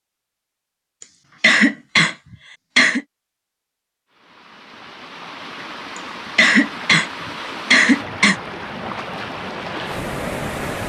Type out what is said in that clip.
(no speech)